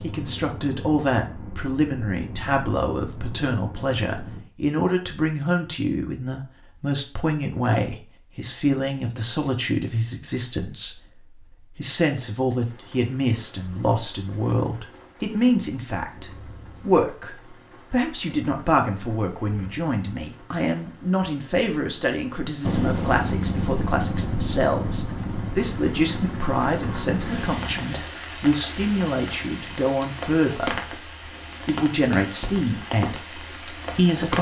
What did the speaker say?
He constructed all that preliminary tableau of paternal pleasure in order to bring home to you in the most poignant way his feeling of the solitude of his existence, his sense of all that he had missed and lost in the world. It means, in fact, work. Perhaps you did not bargain for work when you joined me. I am not in favour of studying criticism of classics before the classics themselves. This legitimate pride and sense of accomplishment will stimulate you to go on further. It will generate steam, and here's a